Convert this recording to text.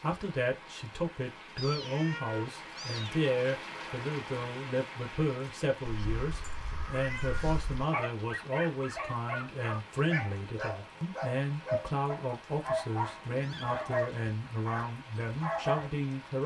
After that, she took it to her own house, and there the little girl lived with her several years, and her foster mother was always kind and friendly to her. And a crowd of officers ran after and around them, shouting